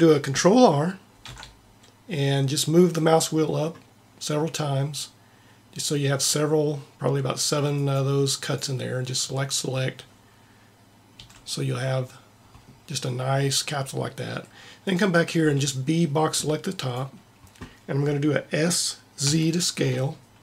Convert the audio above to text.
do a Control-R and just move the mouse wheel up several times, just so you have several, probably about 7 of those cuts in there, and just select, so you'll have just a nice capsule like that. Then come back here and just B box select the top, and I'm going to do a SZ to scale.